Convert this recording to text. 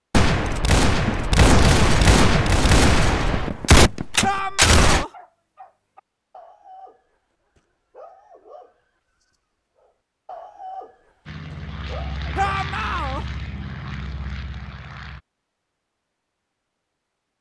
(no speech)